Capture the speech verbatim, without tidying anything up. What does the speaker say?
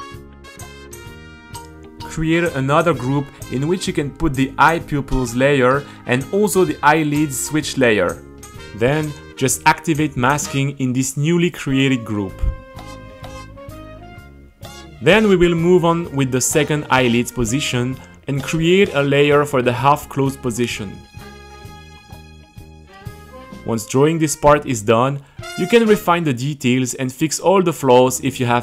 Create another group in which you can put the eye pupils layer and also the eyelids switch layer. Then just activate masking in this newly created group. Then we will move on with the second eyelids position and create a layer for the half closed position. Once drawing this part is done, you can refine the details and fix all the flaws if you have